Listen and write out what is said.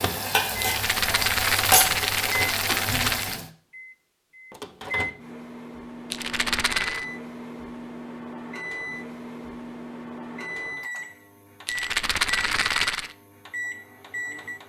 (no speech)